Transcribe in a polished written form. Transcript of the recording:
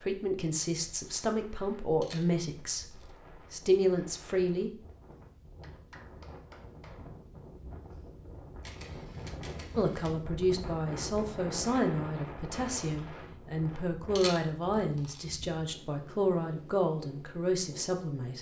Treatment consists of stomach pump or emetics, stimulants freely, similar colour produced by sulfocyanide of potassium and perchloride of iron is discharged by chloride of gold and corrosive sublimate.